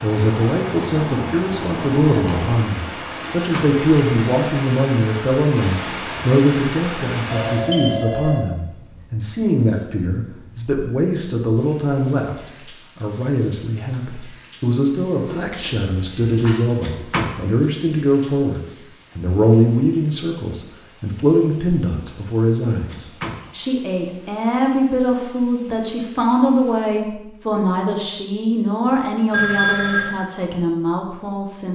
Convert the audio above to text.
There was a delightful sense of irresponsibility upon him, such as they feel who walking among their fellow men know that the death sentence of disease is upon them, and seeing that fear is but waste of the little time left, are riotously happy. It was as though a black shadow stood at his elbow and urged him to go forward, and there were only weaving circles and floating pin dots before his eyes. She ate every bit of food that she found on the way, for neither she nor any of the others had taken a mouthful since